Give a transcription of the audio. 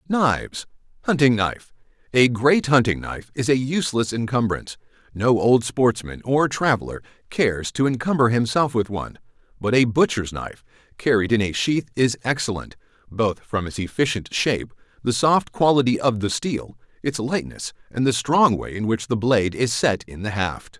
Knives. Hunting knife. A great hunting knife is a useless encumbrance. No old sportsman or traveler cares to encumber himself with one. But a butcher's knife, carried in a sheath, is excellent, both from its efficient shape, the soft quality of the steel, its lightness, and the strong way in which the blade is set in the haft.